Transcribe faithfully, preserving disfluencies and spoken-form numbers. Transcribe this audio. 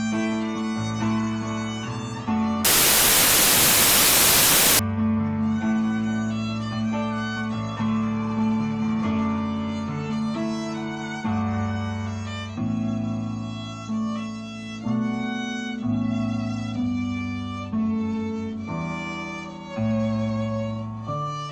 (no speech)